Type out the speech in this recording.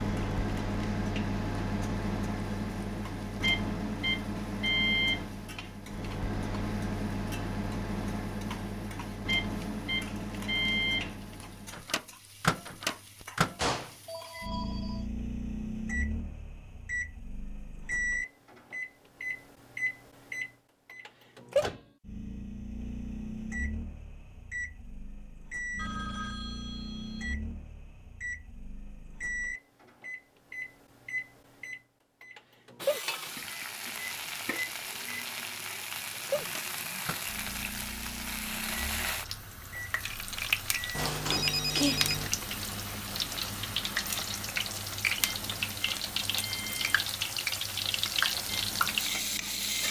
(no speech)